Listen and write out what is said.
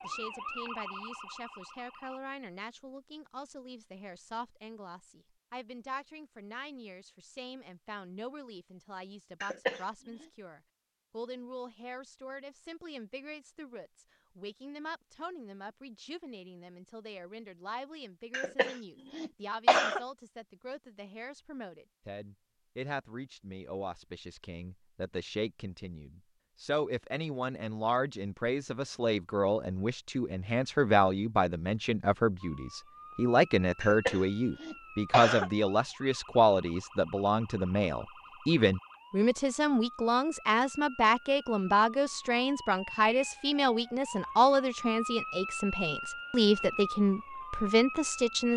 The shades obtained by the use of Scheffler's hair color line are natural looking, also leaves the hair soft and glossy. I have been doctoring for 9 years for same and found no relief until I used a box of Rossman's Cure. Golden Rule Hair Restorative simply invigorates the roots, waking them up, toning them up, rejuvenating them until they are rendered lively and vigorous as in youth. The obvious result is that the growth of the hair is promoted. Ted, it hath reached me, O auspicious king, that the sheikh continued. So if anyone enlarge in praise of a slave girl and wish to enhance her value by the mention of her beauties, he likeneth her to a youth, because of the illustrious qualities that belong to the male, even rheumatism, weak lungs, asthma, backache, lumbago, strains, bronchitis, female weakness, and all other transient aches and pains. Believe that they can prevent the stitch in the